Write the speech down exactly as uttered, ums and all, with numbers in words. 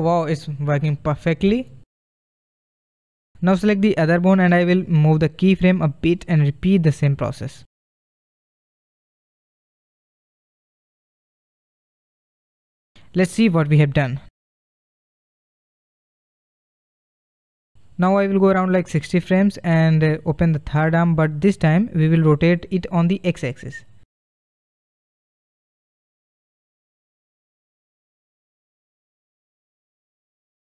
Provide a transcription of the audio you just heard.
Wow, it's working perfectly. Now select the other bone and I will move the keyframe a bit and repeat the same process. Let's see what we have done. Now I will go around like sixty frames and uh, open the third arm, but this time we will rotate it on the x-axis.